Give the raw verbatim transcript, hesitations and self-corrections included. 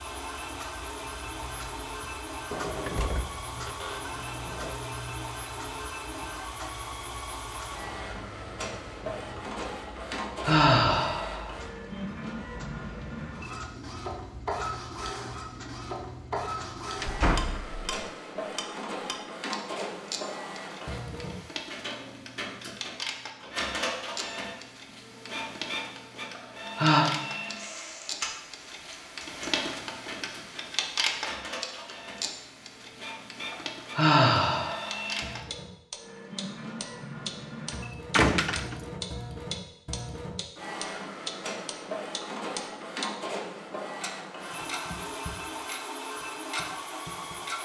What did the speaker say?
(no speech)